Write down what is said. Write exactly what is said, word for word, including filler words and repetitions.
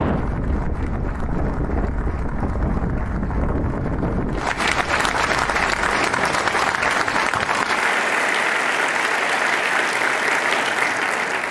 (no speech)